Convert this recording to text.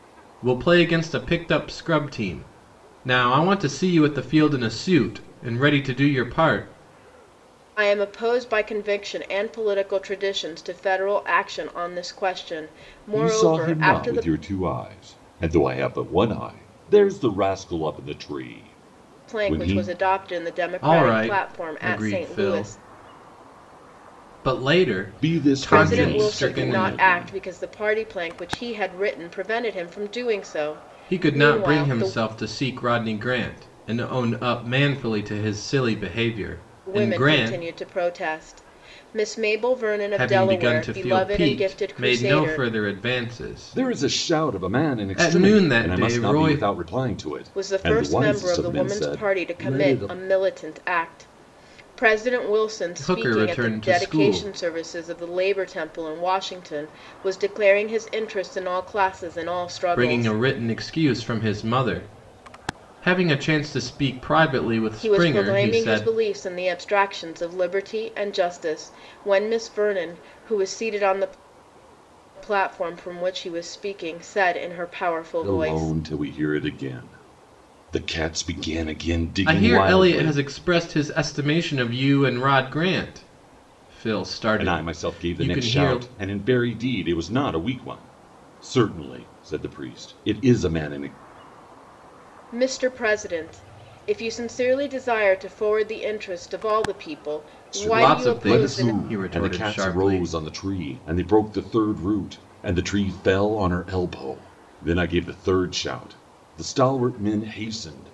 We'll play against a picked-up scrub team. Now, I want to see you at the field in a suit and ready to do your part. I am opposed by conviction and political traditions to federal action on this question. Moreover, you saw him not with your 2 eyes, and though I have but 1 eye, there's the rascal up in the tree. Plank which was adopted in the Democratic platform at St. Louis. But later, President Wilson could not act because the party plank which he had written prevented him from doing so. He could not bring himself to seek Rodney Grant and own up manfully to his silly behavior. Women continued to protest. Miss Mabel Vernon of Delaware, beloved and gifted crusader, made no further advances. There is a shout of a man in extremity, at noon that day, Roy without replying to it, was the first member of the Woman's Party to commit a militant act. President Wilson, speaking at the dedication services of the Labor Temple in Washington, was declaring his interest in all classes and all struggles. Bringing a written excuse from his mother. Having a chance to speak privately with Springer, he was proclaiming his beliefs in the abstractions of liberty and justice when Miss Vernon, who was seated on the platform from which he was speaking, said in her powerful voice, "Alone till we hear it again." The cats began again digging wildly. I hear Elliot has expressed his estimation of you and Rod Grant. Phil started. And I myself gave the next shout, and in very deed it was not a weak one. Certainly, said the priest, it is a man in... Mr. President, if you sincerely desire to forward the interest of all the people, why do you oppose it? He retorted and the cats rose on the tree, and they broke the 3rd root, and the tree fell on her elbow. Then I gave the 3rd shout. The stalwart men hastened,